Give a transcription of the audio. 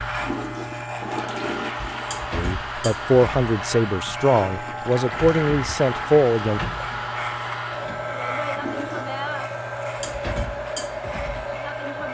but 400 sabres strong, was accordingly sent full against